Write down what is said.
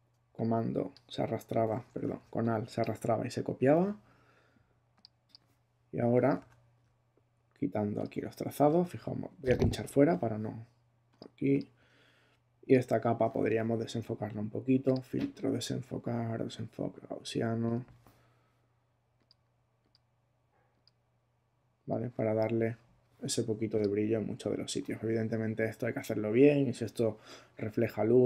comando se arrastraba, perdón, con alt se arrastraba y se copiaba. Y ahora, quitando aquí los trazados, fijaos, voy a pinchar fuera para no... Aquí. Y esta capa podríamos desenfocarla un poquito. Filtro, desenfocar, desenfoque gaussiano. ¿Vale? Para darle ese poquito de brillo en muchos de los sitios. Evidentemente esto hay que hacerlo bien y si esto refleja luz